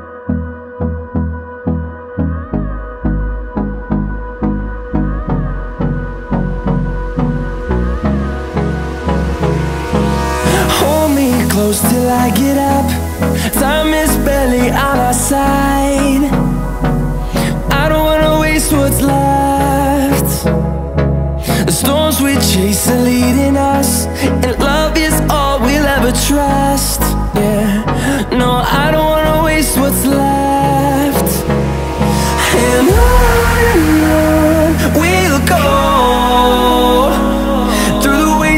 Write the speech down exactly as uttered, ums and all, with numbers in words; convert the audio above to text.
Close till I get up, time is barely on our side. I don't wanna waste what's left. The storms we chase are leading us, and love is all we'll ever trust. Yeah, no, I don't wanna waste what's left. And on and on we'll go.